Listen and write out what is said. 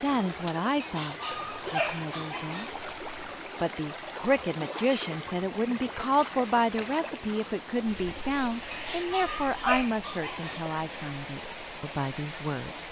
"That is what I thought," replied Old Dog; "but the Crooked Magician said it wouldn't be called for by the recipe if it couldn't be found, and therefore I must search until I find it." By these words